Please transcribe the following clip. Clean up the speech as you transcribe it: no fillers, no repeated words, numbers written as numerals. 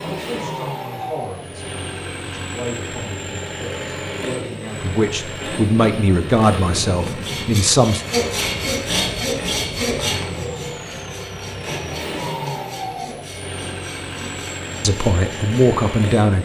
which would make me regard myself in some... upon it and walk up and down